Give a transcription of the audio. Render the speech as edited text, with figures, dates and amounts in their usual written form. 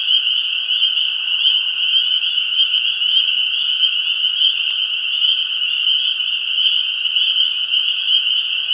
(no speech)